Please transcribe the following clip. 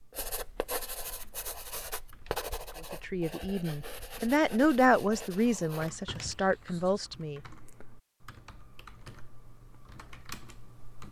with the Tree of Eden, and that no doubt was the reason why such a start convulsed me.